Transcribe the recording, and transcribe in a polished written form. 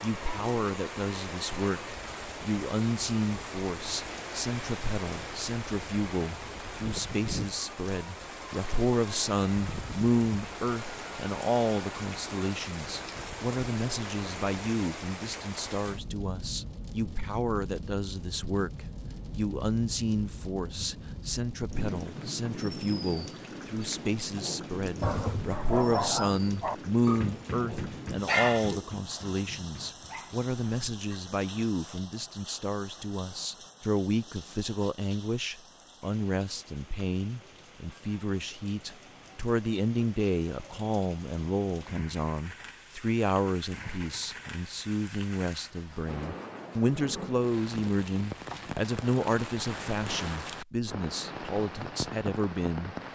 You power that does this work, you unseen force, centripetal, centrifugal, through spaces spread, rapport of sun, moon, earth, and all the constellations. What are the messages by you from distant stars to us? You power that does this work, you unseen force, centripetal, centrifugal, through spaces spread, rapport of sun, moon, earth, and all the constellations. What are the messages by you from distant stars to us? For a week of physical anguish, unrest and pain, and feverish heat, toward the ending day a calm and lull comes on, 3 hours of peace and soothing rest of brain. Winter's close emerging, as if no artifice of fashion, business, politics had ever been,